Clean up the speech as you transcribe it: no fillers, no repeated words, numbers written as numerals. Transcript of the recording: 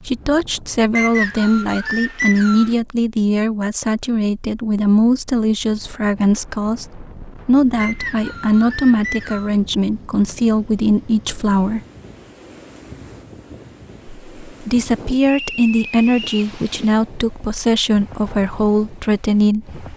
She touched several of them lightly, and immediately the air was saturated with a most delicious fragrance caused, no doubt, by an automatic arrangement concealed within each flower. Disappeared in the energy which now took possession of her whole threatening